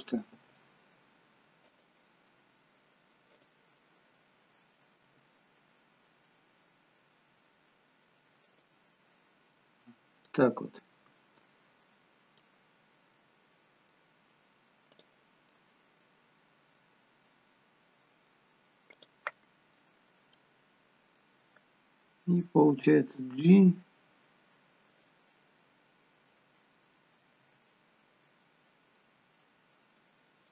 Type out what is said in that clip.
Так вот. И получается G